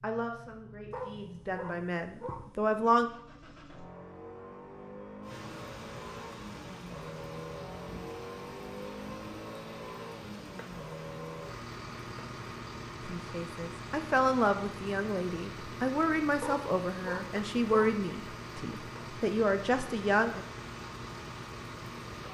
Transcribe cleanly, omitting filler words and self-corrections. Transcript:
I love some great deeds done by men, though I've long... Faces. I fell in love with the young lady. I worried myself over her, and she worried me. That you are just a young...